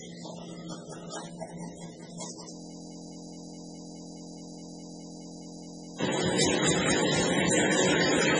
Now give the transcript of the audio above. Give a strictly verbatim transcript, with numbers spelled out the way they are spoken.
(no speech)